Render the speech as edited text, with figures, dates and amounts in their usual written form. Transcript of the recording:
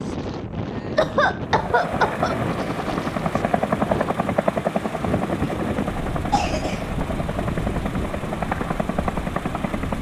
(no speech)